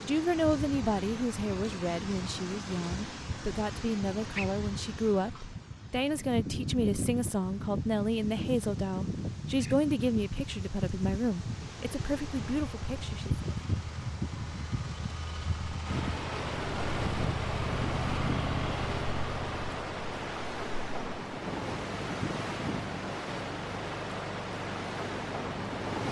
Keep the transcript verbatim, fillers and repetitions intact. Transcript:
Do you ever know of anybody whose hair was red when she was young, but got to be another color when she grew up? Diana's going to teach me to sing a song called Nellie and the Hazel Doll. She's going to give me a picture to put up in my room. It's a perfectly beautiful picture, she said.